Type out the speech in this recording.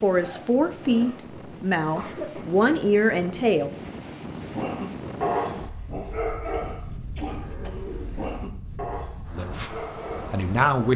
For his 4 feet, mouth, 1 ear, and tail. And who now